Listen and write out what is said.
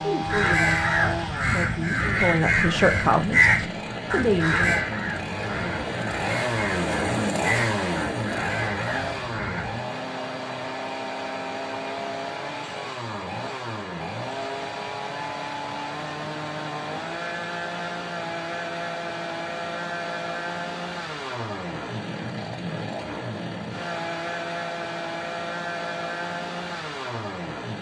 Pulling up his shirt collar. It's a danger.